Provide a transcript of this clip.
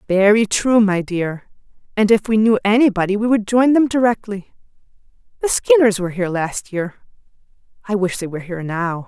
Very true, my dear. And if we knew anybody, we would join them directly. The Skinners were here last year. I wish they were here now.